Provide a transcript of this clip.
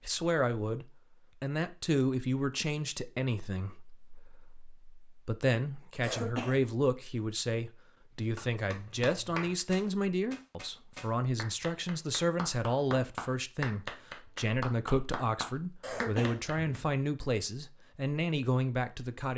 I swear I would. And that, too, if you were changed to anything. But then, catching her grave look, he would say, "Do you think I'd jest on these things, my dear?" For on his instructions the servants had all left first thing, Janet and the cook to Oxford, where they would try and find new places, and Nanny going back to the cottage